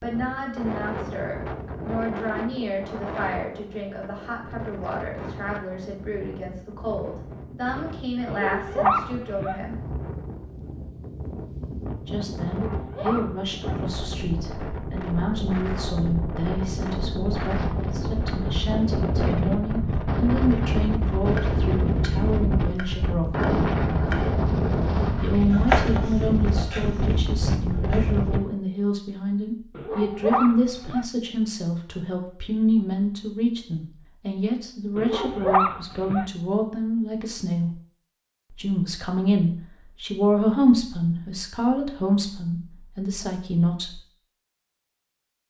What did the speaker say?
But Nod did not stir, nor draw near to the fire to drink of the hot pepper water the travelers had brewed against the cold. Thumb came at last and stooped over him. Just then Hale rushed across the street, and the mountain youth saw him. There he sent his horse back and slept in the shanty till morning, and then the train crawled through a towering wedge of rock. The Almighty had only stored riches immeasurable in the hills behind him. He had driven this passage himself to help puny men to reach them, and yet the wretched road was going toward them like a snail. June was coming in. She wore her homespun, her scarlet homespun, and the Psyche knot.